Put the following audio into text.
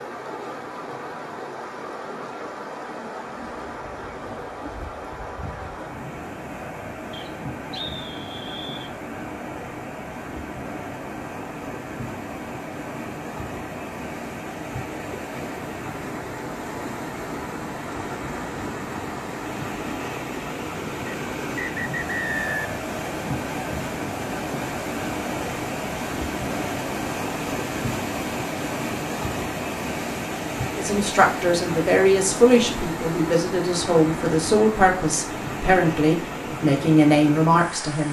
Instructors and the various foolish people who visited his home for the sole purpose, apparently, of making inane remarks to him.